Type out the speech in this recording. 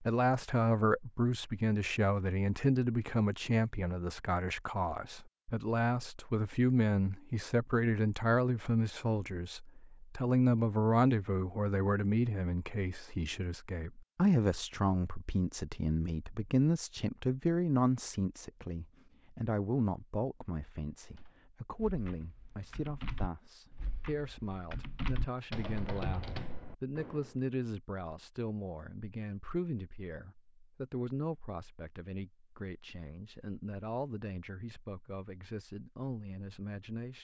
At last, however, Bruce began to show that he intended to become a champion of the Scottish cause. At last, with a few men, he separated entirely from his soldiers, telling them of a rendezvous where they were to meet him in case he should escape. I have a strong propensity in me to begin this chapter very nonsensically, and I will not balk my fancy. Accordingly, I set off thus. Pierre smiled. Natasha began to laugh. But Nicholas knitted his brows still more and began proving to Pierre that there was no prospect of any great change, and that all the danger he spoke of existed only in his imagination.